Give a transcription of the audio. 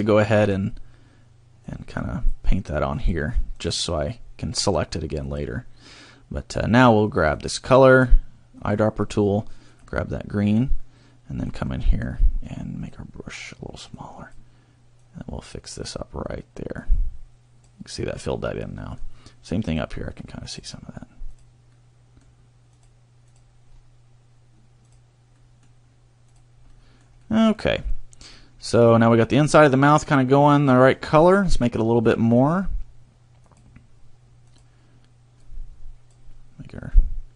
go ahead and kind of paint that on here just so I can select it again later. But now we'll grab this color eyedropper tool, grab that green, and then come in here and make our brush a little smaller. And we'll fix this up right there. You can see that filled that in now. Same thing up here, I can kind of see some of that. Okay, so now we got the inside of the mouth kind of going the right color. Let's make it a little bit more. Make our